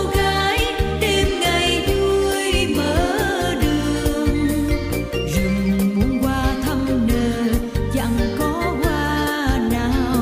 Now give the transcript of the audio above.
(no speech)